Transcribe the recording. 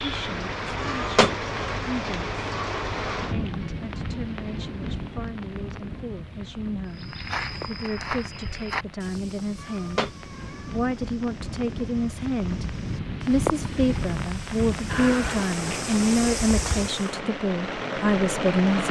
completion, and a determination which finally is important, as you know. He refused to take the diamond in his hand. Why did he want to take it in his hand? Mrs. Fairbrother wore the real diamond and no imitation to the ball, I whispered in his